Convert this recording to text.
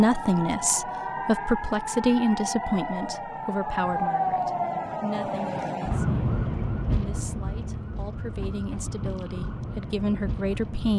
Nothingness of perplexity and disappointment overpowered Margaret. Nothing had been seen, and this slight, all-pervading instability had given her greater pain